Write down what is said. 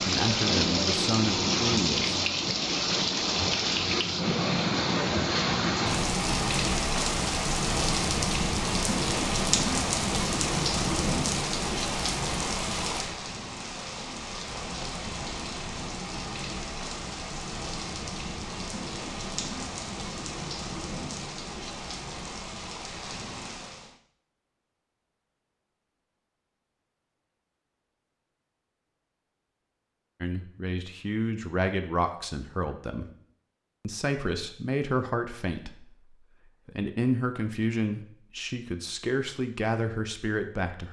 and after them the son of Urias. Raised huge ragged rocks and hurled them. And Cyprus made her heart faint, and in her confusion she could scarcely gather her spirit back to her.